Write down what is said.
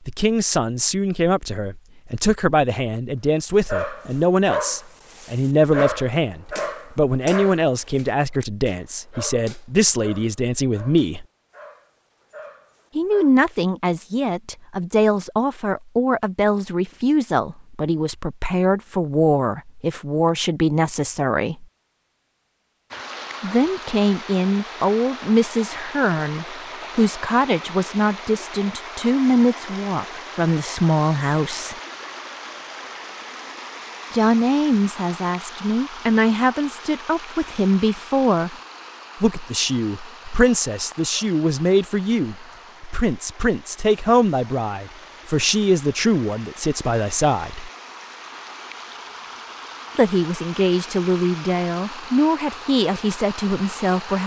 The King's son soon came up to her, and took her by the hand, and danced with her, and no one else, and he never left her hand. But when anyone else came to ask her to dance, he said, "This lady is dancing with me." He knew nothing as yet of Dale's offer or of Belle's refusal, but he was prepared for war, if war should be necessary. Then came in old Mrs. Hearn, whose cottage was not distant 2 minutes' walk from the small house. "John Ames has asked me, and I haven't stood up with him before." "Look at the shoe. Princess, the shoe was made for you. Prince, prince, take home thy bride, for she is the true one that sits by thy side." That he was engaged to Lily Dale, nor had he, as he said to himself, perhaps